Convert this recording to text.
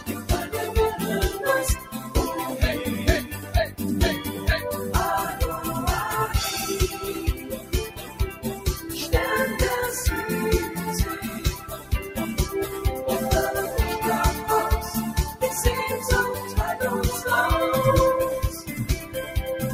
(no speech)